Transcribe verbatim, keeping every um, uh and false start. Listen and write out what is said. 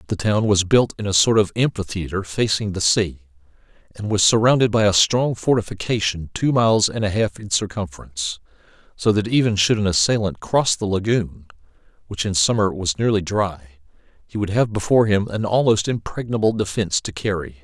The town was built in a sort of amphitheater facing the sea, and was surrounded by a strong fortification two miles and a half in circumference, so that even should an assailant cross the lagoon, which in summer was nearly dry, he would have before him an almost impregnable defense to carry.